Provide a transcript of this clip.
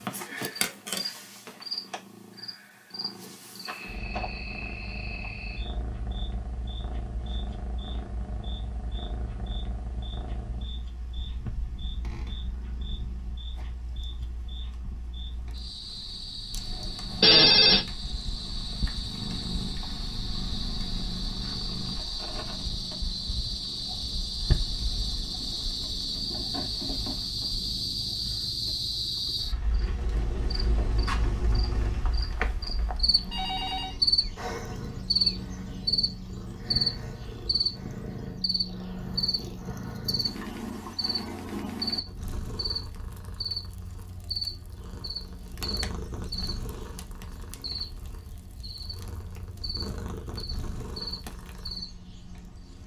(no speech)